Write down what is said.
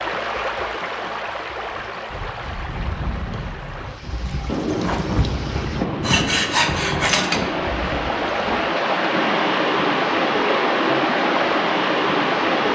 (no speech)